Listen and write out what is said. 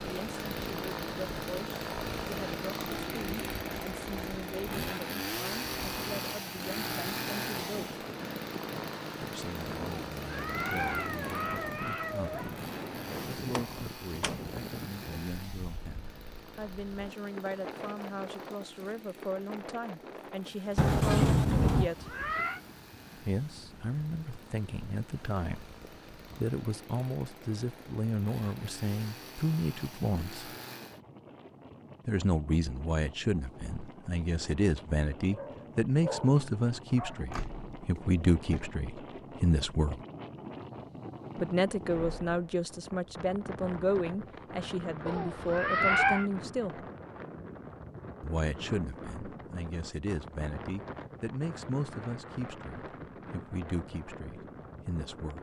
Yes, and she heard the rough voice. She had rushed to scream, and seizing the baby under each arm, had fled up the young plank onto the boat. I've been measuring by that farmhouse across the river for a long time, and she hasn't found it yet. Yes, I remember thinking at the time that it was almost as if Leonora was saying, "Through me to Florence." There's no reason why it shouldn't have been. I guess it is vanity that makes most of us keep straight, if we do keep straight in this world. But Netteke was now just as much bent upon going as she had been before upon standing still. Why it shouldn't have been. I guess it is vanity that makes most of us keep straight, if we do keep straight in this world.